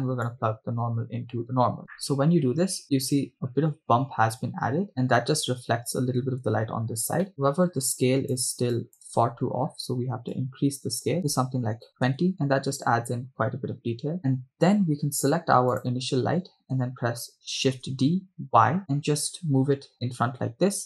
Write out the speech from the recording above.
we're going to plug the normal into the normal. So when you do this, you see a bit of bump has been added, and that just reflects a little bit of the light on this side. However, the scale is still far too off, so we have to increase the scale to something like 20, and that just adds in quite a bit of detail. And then we can select our initial light and then press Shift D, Y, and just move it in front like this.